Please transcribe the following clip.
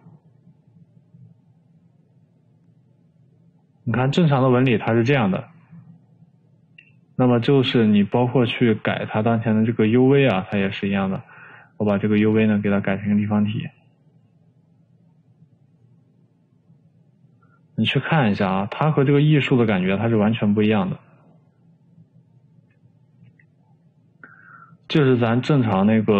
你看正常的纹理它是这样的，那么就是你包括去改它当前的这个 UV 啊，它也是一样的。我把这个 UV 呢给它改成一个立方体。你去看一下啊，它和这个艺术的感觉它是完全不一样的。就是咱正常那个